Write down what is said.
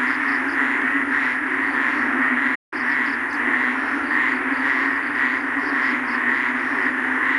(no speech)